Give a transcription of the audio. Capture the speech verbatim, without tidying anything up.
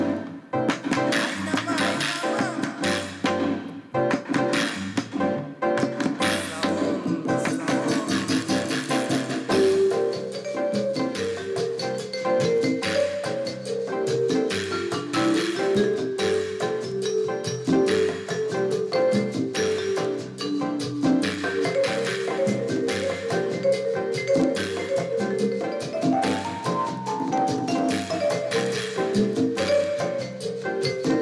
(no speech)